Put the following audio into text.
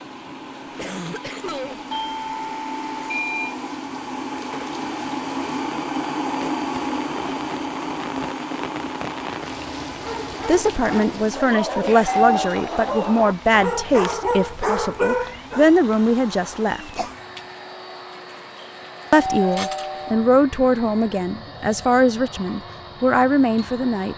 This apartment was furnished with less luxury, but with more bad taste, if possible, than the room we had just left. I left Ewell, and rode toward home again, as far as Richmond, where I remained for the night,